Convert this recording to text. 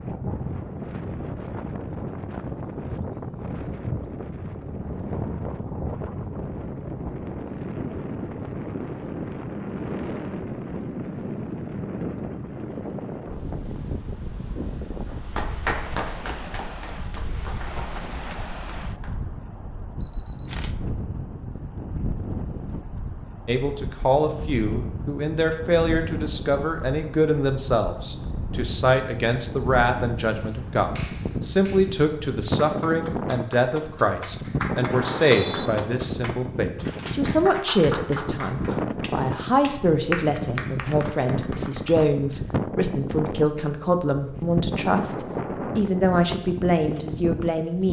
Able to call a few who in their failure to discover any good in themselves to cite against the wrath and judgment of God, simply took to the suffering and death of Christ and were saved by this simple faith. She was somewhat cheered at this time by a high-spirited letter from her friend Mrs. Jones, written from Kilcuncolum. I want to trust, even though I should be blamed as you are blaming me.